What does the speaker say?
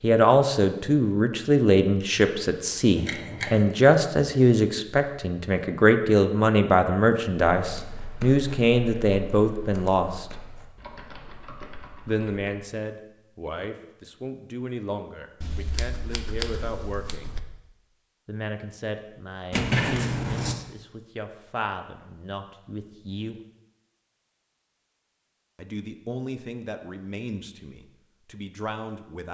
He had also 2 richly laden ships at sea, and just as he was expecting to make a great deal of money by the merchandise, news came that they had both been lost. Then the man said, "Wife, this won't do any longer. We can't live here without working." The mannikin said, "My business is with your father, not with you. I do the only thing that remains to me, to be drowned without